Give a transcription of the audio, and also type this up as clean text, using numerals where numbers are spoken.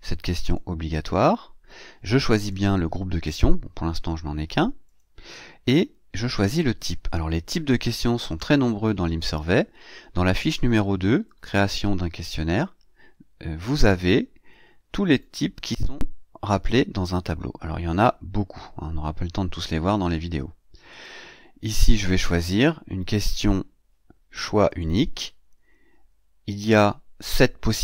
cette question obligatoire. Je choisis bien le groupe de questions, bon, pour l'instant je n'en ai qu'un, et je choisis le type. Alors les types de questions sont très nombreux dans l'ImSurvey. Dans la fiche numéro 2, création d'un questionnaire, vous avez tous les types qui sont rappelés dans un tableau. Alors il y en a beaucoup, on n'aura pas le temps de tous les voir dans les vidéos. Ici je vais choisir une question choix unique. Il y a 7 possibilités.